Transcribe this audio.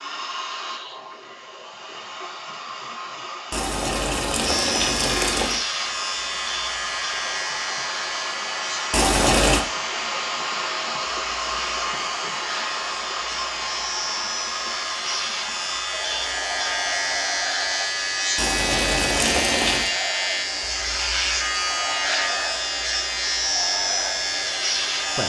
Well,